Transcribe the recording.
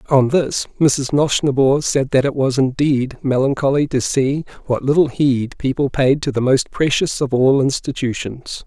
On this, Mrs. Nosnibor said that it was indeed melancholy to see what little heed people paid to the most precious of all institutions.